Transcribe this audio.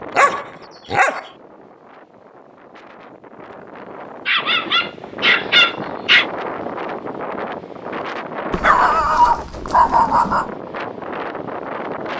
(no speech)